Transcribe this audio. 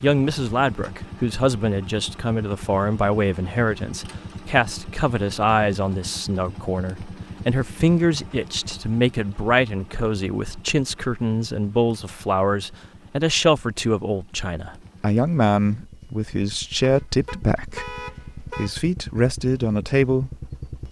Young Mrs. Ladbruk, whose husband had just come into the farm by way of inheritance, cast covetous eyes on this snug corner, and her fingers itched to make it bright and cozy with chintz curtains and bowls of flowers and a shelf or two of old china. A young man with his chair tipped back, his feet rested on a table,